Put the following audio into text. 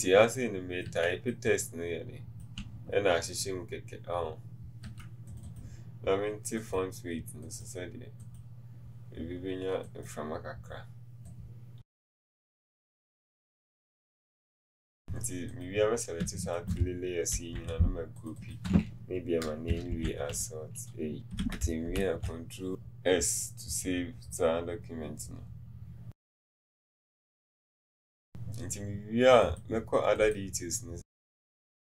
Siyasa ni me type test ni yani. And I should get on. I mean, 2 fonts wait in the society. We be from a crack. Maybe I was selected to lay a scene on my groupie. Maybe my name we are sort A. Team we are Control S to save the document. Team we are make other details.